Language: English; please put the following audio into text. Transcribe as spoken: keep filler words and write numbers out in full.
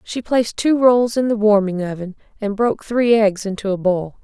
She placed two rolls in the warming oven and broke three eggs into a bowl.